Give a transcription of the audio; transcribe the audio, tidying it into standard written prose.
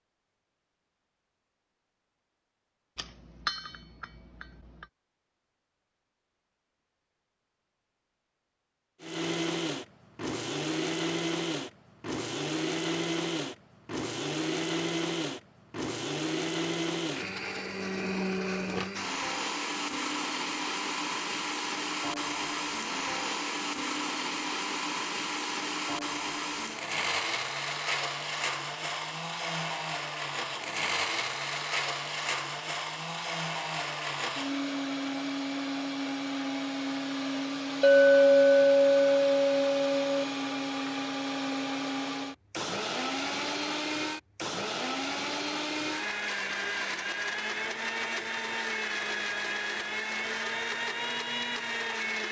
(no speech)